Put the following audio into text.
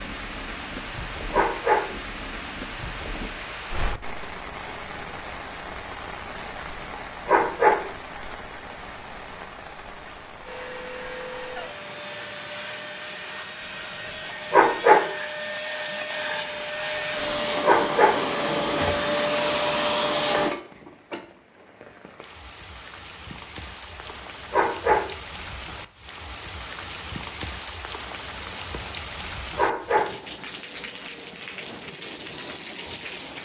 (no speech)